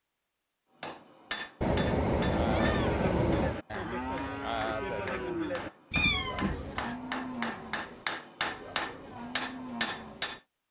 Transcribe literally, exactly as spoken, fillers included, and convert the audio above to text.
Ah, sir.